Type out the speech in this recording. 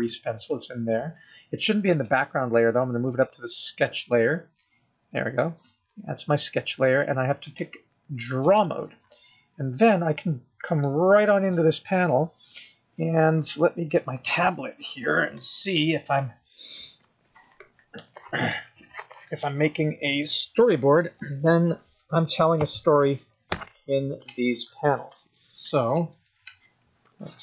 grease pencil. It's in there. It shouldn't be in the background layer, though. I'm going to move it up to the sketch layer. There we go. That's my sketch layer, and I have to pick draw mode. And then I can come right on into this panel, and let me get my tablet here and see if I'm making a storyboard, then I'm telling a story in these panels. So